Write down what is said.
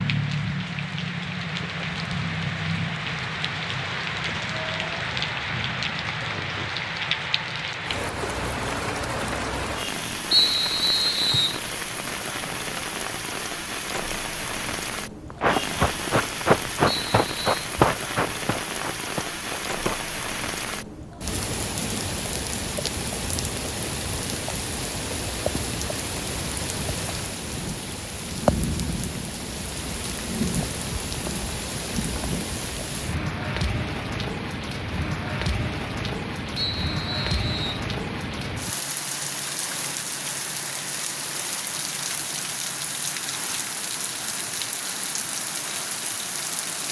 (no speech)